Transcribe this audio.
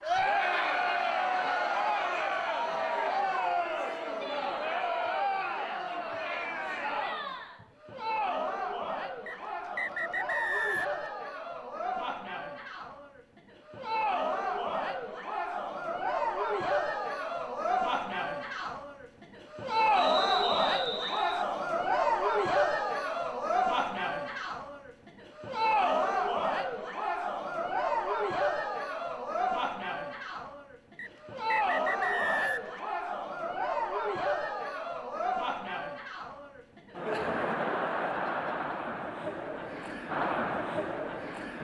(no speech)